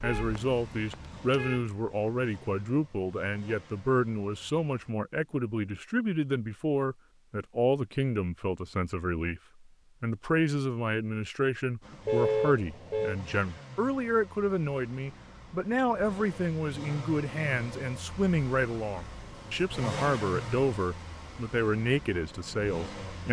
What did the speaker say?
As a result, these revenues were already quadrupled, and yet the burden was so much more equitably distributed than before that all the kingdom felt a sense of relief. And the praises of my administration were hearty and general. Earlier it could have annoyed me, but now everything was in good hands and swimming right along. Ships in the harbor at Dover, but they were naked as to sails.